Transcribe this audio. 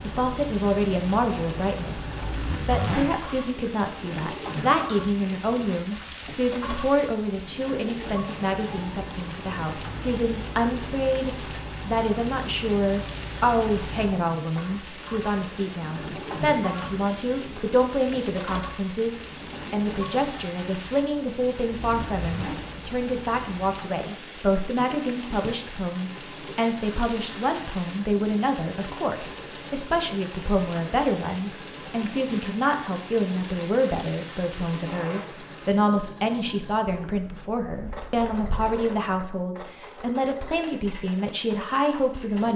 The faucet was already a marvel of brightness. But perhaps Susan could not see that. That evening in her own room, Susan pored over the 2 inexpensive magazines that came to the house. Susan, I'm afraid, I'm not sure. Oh, hang it all, woman. He was on his feet now. Send them if you want to, but don't blame me for the consequences. And with a gesture as if flinging the whole thing far from him, he turned his back and walked away. Both the magazines published poems, and if they published one poem, they would another, of course, especially if the poem were a better one. And Susan could not help feeling that they were better, those poems of hers, than almost any she saw there in print before her. Down on the poverty of the household, and let it plainly be seen that she had high hopes of the money